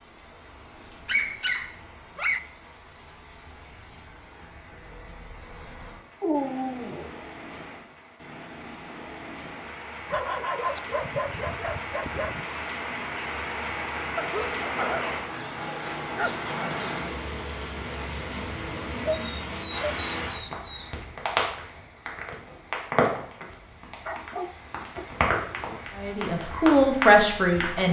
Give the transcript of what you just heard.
Ooh. Variety of cool, fresh fruit and